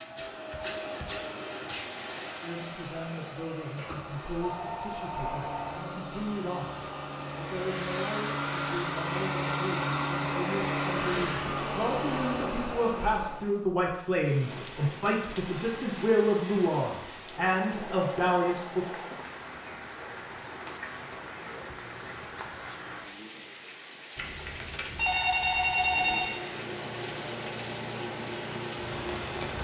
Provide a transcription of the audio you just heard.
Designers building has been composed of tissue paper and continued on. There is no the people have passed through the white flames and fight with the distant will of Luar and of Darius the